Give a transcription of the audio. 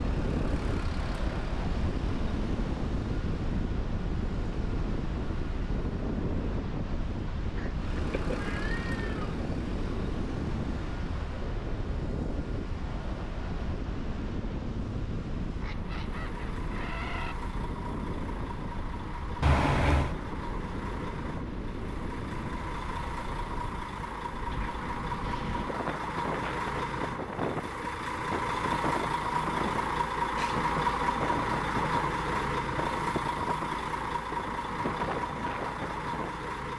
(no speech)